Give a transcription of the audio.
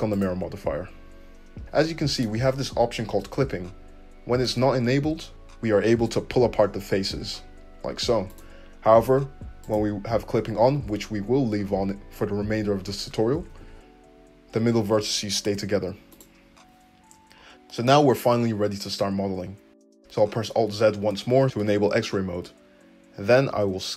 on the mirror modifier. As you can see, we have this option called clipping. When it's not enabled, we are able to pull apart the faces, like so. However, when we have clipping on, which we will leave on for the remainder of this tutorial, the middle vertices stay together. So now we're finally ready to start modeling. So I'll press Alt-Z once more to enable X-ray mode. Then I will